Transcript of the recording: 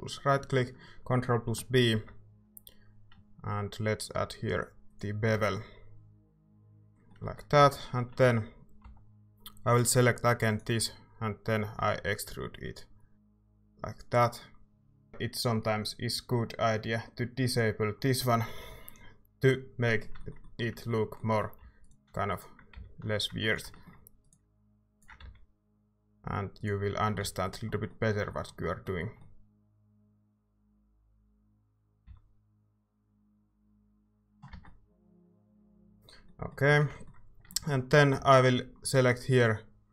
right click, Ctrl+B, and let's add here the bevel like that, and then I will select again this and then I extrude it like that. It sometimes is good idea to disable this one to make it look more kind of less weird, and you will understand a little bit better what you are doing. Okay, and then I will select here